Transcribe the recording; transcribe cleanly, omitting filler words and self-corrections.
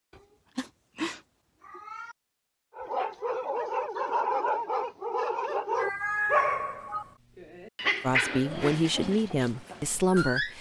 Frosby when he should meet him. His slumber